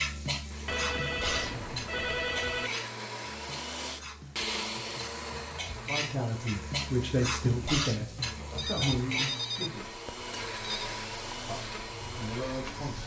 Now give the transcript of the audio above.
Vitality, which they still forget. And the world